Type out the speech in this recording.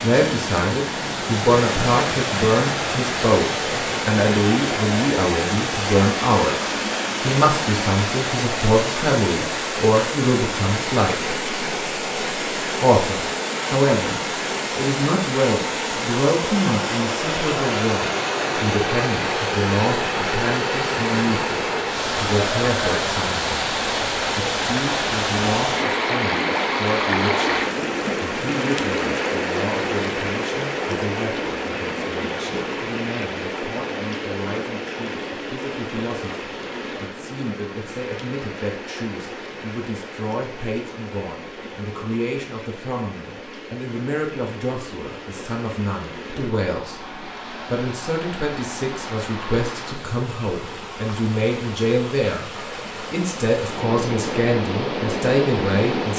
Ned decided he's gonna start to burn his boat, and I believe when we are ready to burn ours, he must do something to support his family, or he will become sluggish. Author. However, it is not well to dwell too much on the separable world, independent of the laws of totalities and unity, to Voltaire, for example, disputes with the laws of enemies called religion, and he utilized the law of gravitation as a weapon against religion in the manner he fought against the rising truths of physical philosophy. It seemed that if they admitted that truth, he would destroy hate in God, in the creation of the firmament, and in the miracle of Joshua, the son of Nun, to Wales. But in 1326 was requested to come home, and remain in jail there, instead of causing a scandal and staying away in